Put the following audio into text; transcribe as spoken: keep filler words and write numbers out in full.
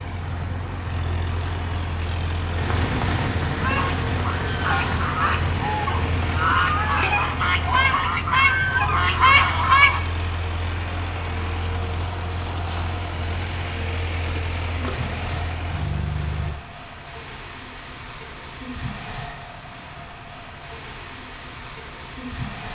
(no speech)